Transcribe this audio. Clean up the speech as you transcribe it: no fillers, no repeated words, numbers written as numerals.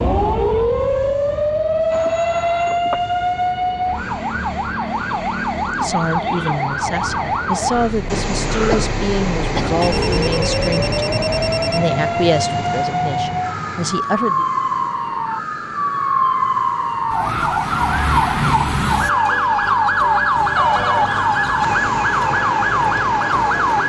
Disarmed even an assassin, they saw that this mysterious being was resolved to remain a stranger to them, and they acquiesced with resignation as he uttered the